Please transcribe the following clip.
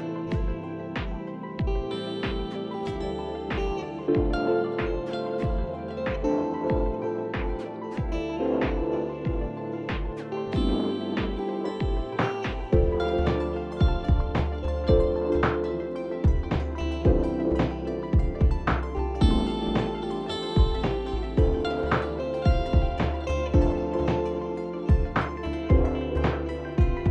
(no speech)